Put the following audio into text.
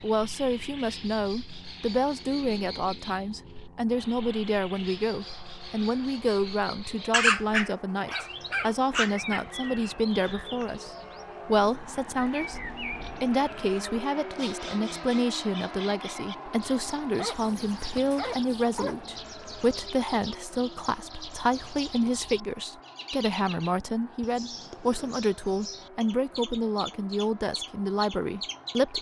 Well, sir, if you must know, the bells do ring at odd times, and there's nobody there when we go. And when we go round to draw the blinds of a night, as often as not somebody's been there before us. Well, said Saunders, in that case we have at least an explanation of the legacy. And so Saunders found him pale and irresolute, with the hand still clasped tightly in his fingers. Get a hammer, Martin, he read, or some other tool, and break open the lock in the old desk in the library. Lipped